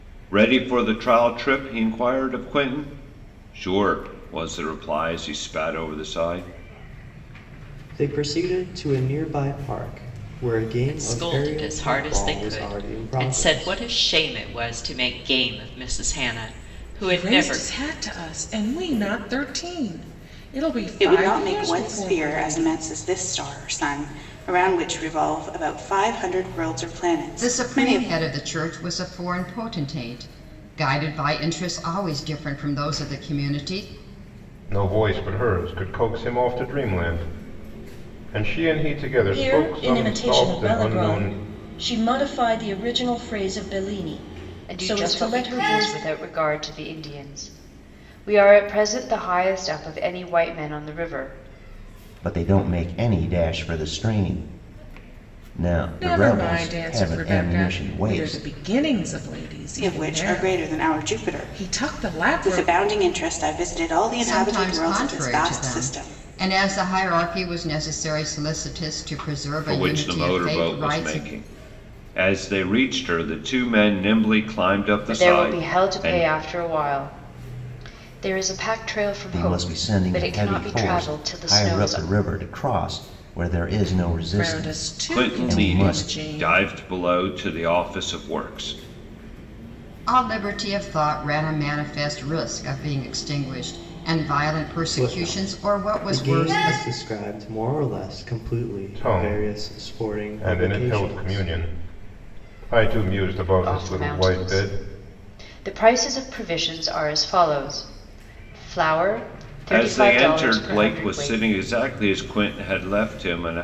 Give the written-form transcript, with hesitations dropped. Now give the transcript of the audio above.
"Ready for the trial trip?" he inquired of Quentin. "Sure," was the reply as he spat over the side. They proceeded to a nearby park, where a game of scolded as hard as they could, and said what a shame it was to make game of Mrs. Hannah, who had never raised his hat to us, and we not 13. It'll be 5 years. It would not make one sphere as immense as this star or sun, around which revolve about 500 worlds or planets. The supreme head of the church was a foreign potentate, guided by interests always different from those of the community. No voice but hers could coax him off to dreamland, and she and he together spoke some soft and unknown. She modified the original phrase of Bellini, and do so just to let her voice without regard to the Indians. We are at present the highest up of any white men on the river. But they don't make any dash for the stream. Now, the rebels have an ammunition waste. They're the beginnings of ladies, of which are greater than our Jupiter. He took the lap. With abounding interest, I visited all the inhabited worlds of this vast system. And as the hierarchy was necessary solicitous to preserve a unity of faith, for which the motorboat was making. As they reached her, the two men nimbly climbed up the side. There will be hell to pay after a while. There is a packed trail from Hope, must be sending but it cannot be traveled till the higher up the river to cross, where there is no resistance. Clinton Needham dived below to the Office of Works. All liberty of thought ran a manifest risk of being extinguished, and violent persecutions, or what was worse, is described more or less completely in various sporting and in it held communion. I too mused about this little white bed. The prices of provisions are as follows. Flour, $35 per hundredweight. As they entered, Blake was sitting exactly as Quentin had left him